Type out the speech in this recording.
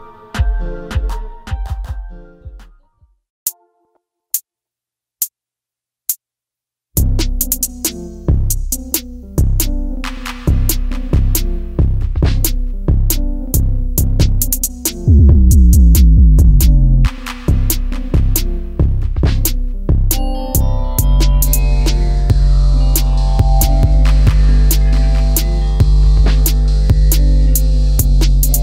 (no speech)